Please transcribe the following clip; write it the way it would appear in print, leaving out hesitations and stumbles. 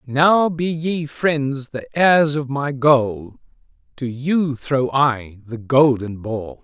Now be ye friends, the heirs of my goal, to you throw I the golden ball.